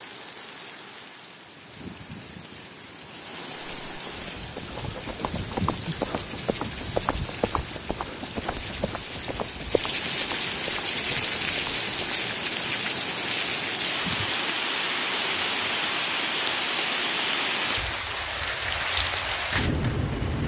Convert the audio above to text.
(no speech)